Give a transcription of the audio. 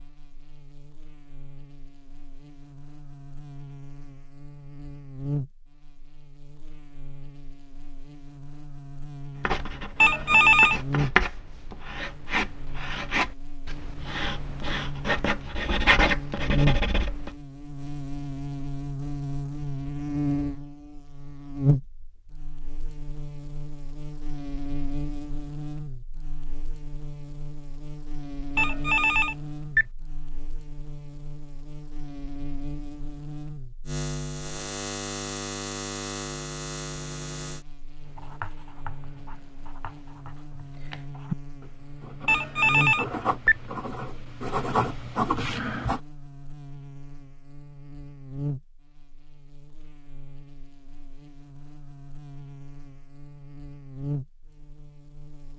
(no speech)